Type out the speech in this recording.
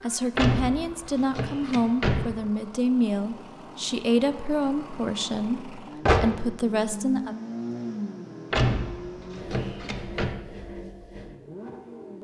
As her companions did not come home for their midday meal, she ate up her own portion and put the rest in the oven.